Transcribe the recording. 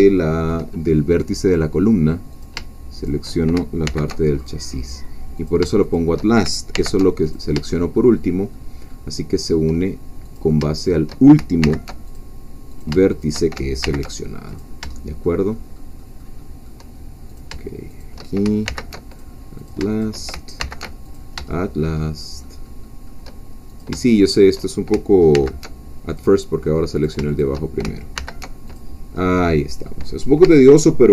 del vértice de la columna, selecciono la parte del chasis y por eso lo pongo at last. Eso es lo que selecciono por último, así que se une con base al último vértice que he seleccionado. ¿De acuerdo? Okay, aquí at last. Y sí, yo sé, esto es un poco at first porque ahora seleccioné el de abajo primero. Ahí estamos. Es un poco tedioso, pero